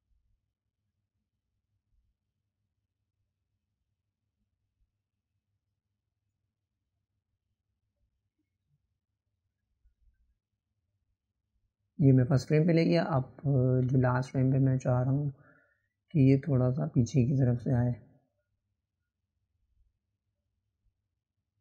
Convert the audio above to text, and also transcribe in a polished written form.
ये मैं first frame पे ले गया। अब जो लास्ट फ्रेम पे मैं चाह रहा हूँ कि ये थोड़ा सा पीछे की तरफ से आए।